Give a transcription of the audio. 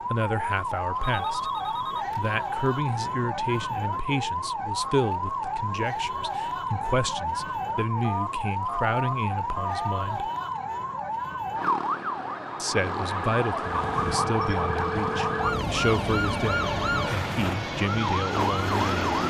Another half-hour passed. That, curbing his irritation and impatience, was filled with the conjectures and questions that anew came crowding in upon his mind. Said it was vital to them was still beyond their reach. The chauffeur was dead, and he, Jimmie Dale, alone remained.